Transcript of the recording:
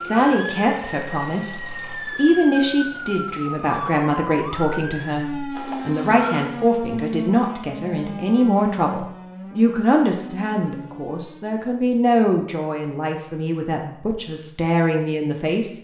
Sally kept her promise, even if she did dream about Grandmother Great talking to her, and the right-hand forefinger did not get her into any more trouble. You can understand, of course, there can be no joy in life for me with that butcher staring me in the face.